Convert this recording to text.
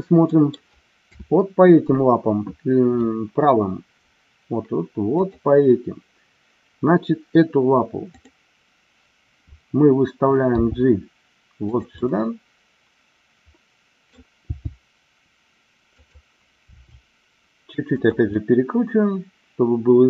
смотрим. Вот по этим лапам правым. Вот по этим. Значит, эту лапу мы выставляем G вот сюда. Чуть-чуть опять же перекручиваем, чтобы было